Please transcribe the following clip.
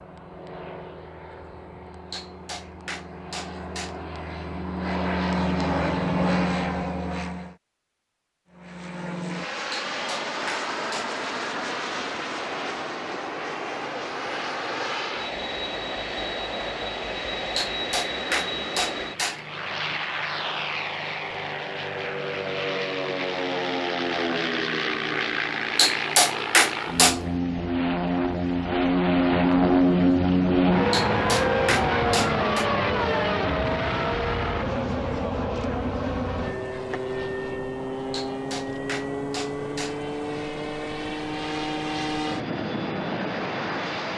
(no speech)